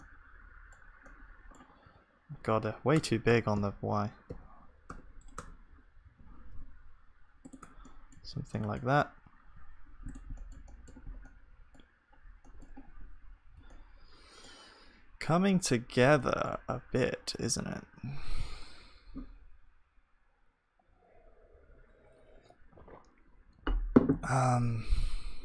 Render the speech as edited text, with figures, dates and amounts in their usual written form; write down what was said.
God, way too big on the Y. Something like that. Coming together a bit, isn't it?